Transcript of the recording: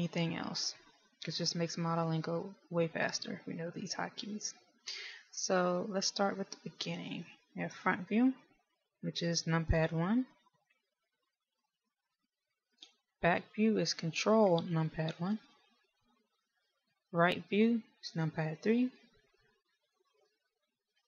anything else. It just makes modeling go way faster if we know these hotkeys. So let's start with the beginning. We have front view, which is numpad 1. Back view is control numpad 1. Right view is numpad 3.